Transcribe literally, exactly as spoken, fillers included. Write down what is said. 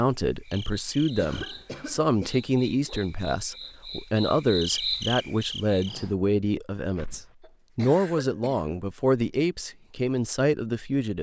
mounted and pursued them, some taking the eastern pass, and others that which led to the Wady of Emmets. Nor was it long before the apes came in sight of the fugitives.